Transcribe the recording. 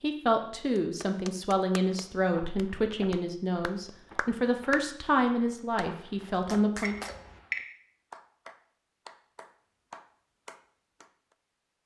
He felt, too, something swelling in his throat and twitching in his nose, and for the first time in his life he felt on the point